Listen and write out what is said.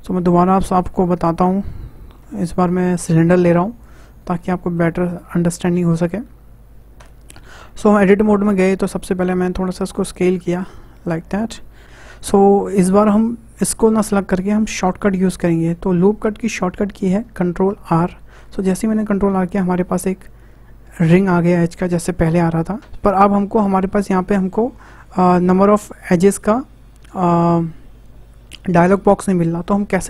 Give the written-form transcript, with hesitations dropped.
तो मैं दोबारा आपको बताता हूँ, इस बार मैं सिलेंडर ले रहा हूँ ताकि आपको बेटर अंडरस्टैंडिंग हो सके। सो हम एडिट मोड में गए तो सबसे पहले मैंने थोड़ा सा इसको स्केल किया लाइक दैट। सो इस बार हम इसको ना सेलेक्ट करके हम शॉर्टकट यूज़ करेंगे। तो लूप कट की शॉर्टकट की है Ctrl+R। सो जैसे ही मैंने Ctrl+R किया हमारे पास एक रिंग आ गया एज का, जैसे पहले आ रहा था, पर अब हमको हमारे पास यहाँ पे हमको नंबर ऑफ एजेस का डायलॉग बॉक्स नहीं मिल रहा। तो हम कैसे